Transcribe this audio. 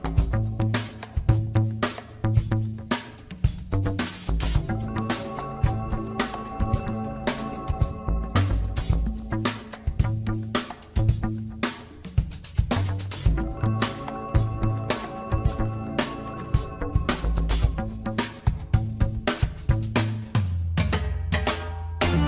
(no speech)